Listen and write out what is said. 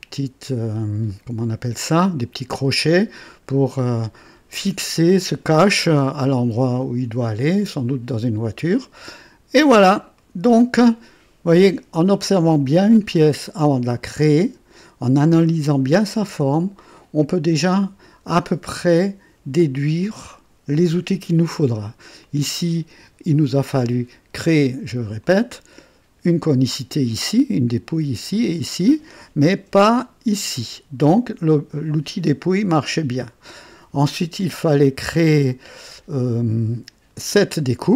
petites, comment on appelle ça, des petits crochets pour fixer ce cache à l'endroit où il doit aller, sans doute dans une voiture. Et voilà, donc, vous voyez, en observant bien une pièce avant de la créer, en analysant bien sa forme, on peut déjà à peu près déduire les outils qu'il nous faudra. Ici, il nous a fallu créer, je répète, une conicité ici, une dépouille ici et ici, mais pas ici. Donc, l'outil dépouille marchait bien. Ensuite, il fallait créer cette découpe.